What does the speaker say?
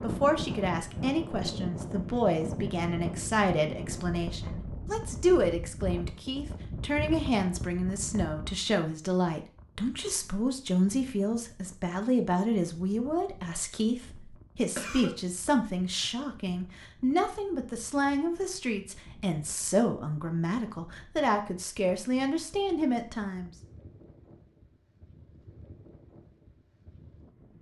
Before she could ask any questions, the boys began an excited explanation. "Let's do it!" exclaimed Keith, turning a handspring in the snow to show his delight. "Don't you suppose Jonesy feels as badly about it as we would?" asked Keith. "His speech is something shocking, nothing but the slang of the streets, and so ungrammatical that I could scarcely understand him at times."